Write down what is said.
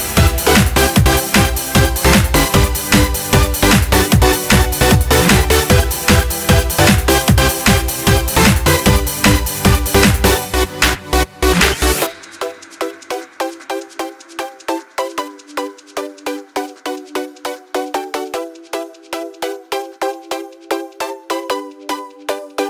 (no speech)